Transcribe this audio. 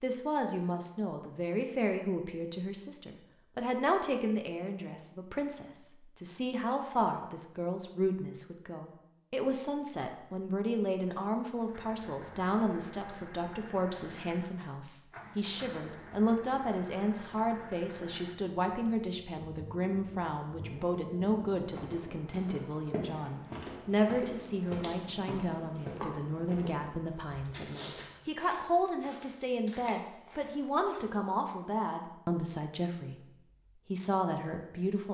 This was, you must know, the very fairy who appeared to her sister, but had now taken the air and dress of a princess, to see how far this girl's rudeness would go. It was sunset when Bertie laid an armful of parcels down on the steps of Dr. Forbes's handsome house. He shivered, and looked up at his aunt's hard face as she stood wiping her dishpan with a grim frown which boded no good to the discontented William John, never to see her light shine down on him through the northern gap in the pines at night. "He caught cold and has to stay in bed, but he wanted to come awful bad," beside Geoffrey. He saw that her beautiful